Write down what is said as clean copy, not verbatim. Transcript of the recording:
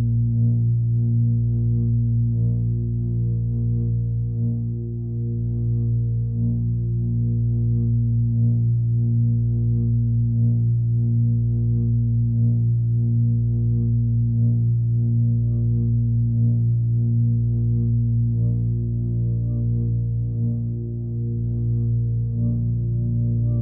(no speech)